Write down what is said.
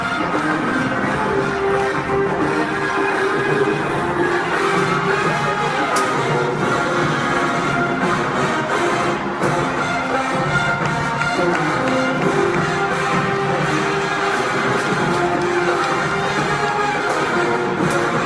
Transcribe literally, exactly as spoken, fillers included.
(no speech)